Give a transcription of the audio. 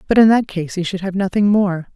But in that case he should have nothing more.